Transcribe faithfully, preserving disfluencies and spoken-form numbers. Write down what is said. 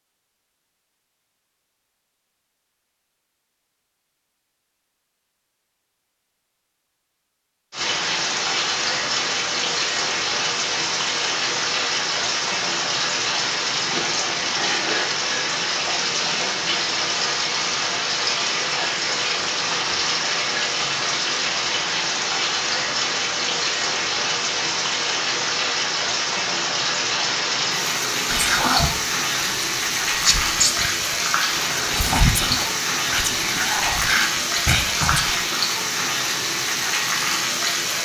(no speech)